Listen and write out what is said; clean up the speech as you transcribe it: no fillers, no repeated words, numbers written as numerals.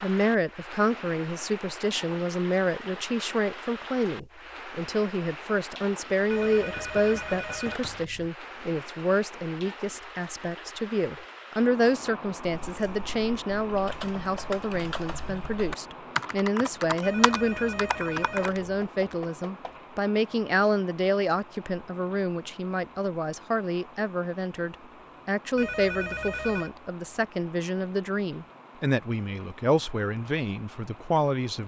The merit of conquering his superstition was a merit which he shrank from claiming, until he had first unsparingly exposed that superstition in its worst and weakest aspects to view. Under those circumstances had the change now wrought in the household arrangements been produced, and in this way had Midwinter's victory over his own fatalism, by making Allan the daily occupant of a room which he might otherwise hardly ever have entered, actually favored the fulfillment of the second vision of the dream. And that we may look elsewhere in vain for the qualities of